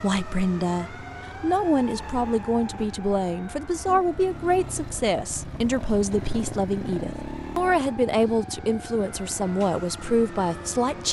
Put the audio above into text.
Why, Brenda, no one is probably going to be to blame, for the bazaar will be a great success, interposed the peace-loving Edith. Nora had been able to influence her somewhat was proved by a slight